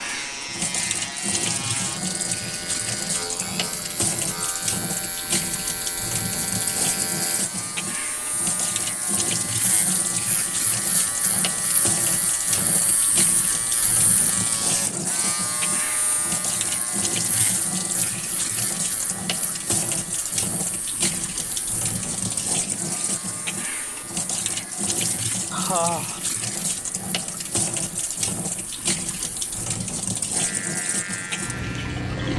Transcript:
(no speech)